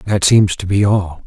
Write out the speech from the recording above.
That seems to be all.